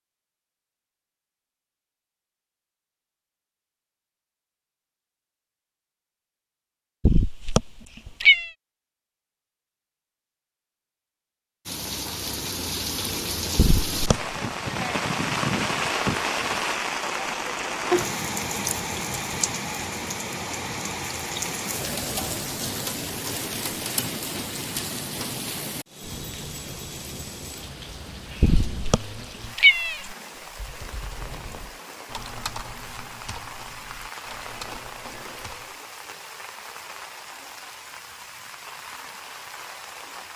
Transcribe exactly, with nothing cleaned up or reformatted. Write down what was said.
(no speech)